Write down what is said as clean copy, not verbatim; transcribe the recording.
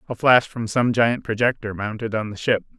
a flash from some giant projector mounted on the ship.